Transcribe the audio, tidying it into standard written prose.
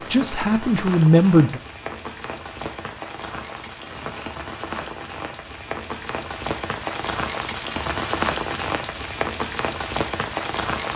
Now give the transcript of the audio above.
just happened to remember them.